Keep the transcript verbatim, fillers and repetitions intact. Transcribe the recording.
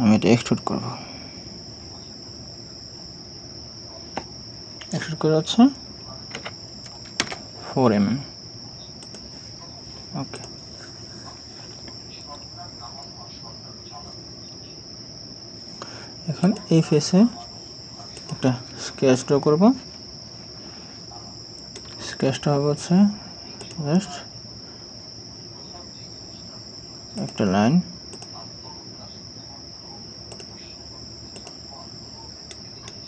আমি এটা এক্সট্রুড করব এক্সট্রুড করে হচ্ছে four millimeter ওকে এখন এই ফেসে একটা স্কেচ ড্র করব স্কেচটা হবে হচ্ছে জাস্ট একটা লাইন